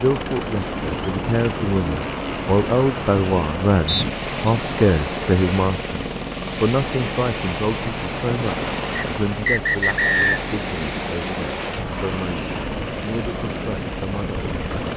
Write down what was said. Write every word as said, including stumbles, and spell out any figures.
Villefort left her to the care of the woman, while old Balois ran, half scared, to his master, for nothing frightens old people so much as when death relaxes its vigilance over them for a moment, in order to strike some other blow.